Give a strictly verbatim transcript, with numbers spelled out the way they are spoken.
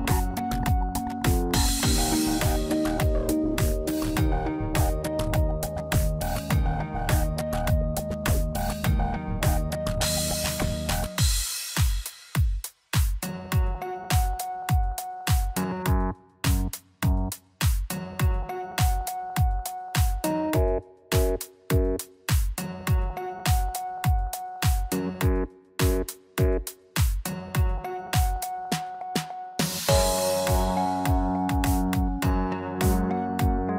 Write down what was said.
(no speech)